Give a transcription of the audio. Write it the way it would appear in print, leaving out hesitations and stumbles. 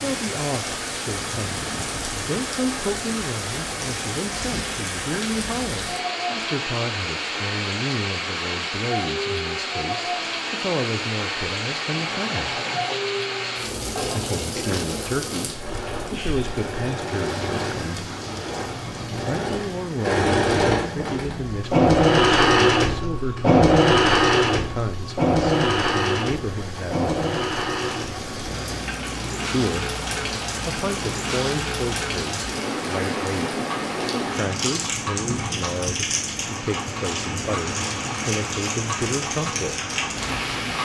Maybe off should come. Don't come poking around, or she won't sense when you hear me holler. Mr. Pod had explained the meaning of the word blaze in this case. The fellow was more put out than the fire. I couldn't stand the turkeys, but there was good pasture in the land. Rightly or wrongly, I attributed the mystery to silver tongue. Times was in the neighborhood that tool, a pint of corn toasters, light weight, some crackers, eggs, lard, to take the place of butter, and a cake of bitter chocolate.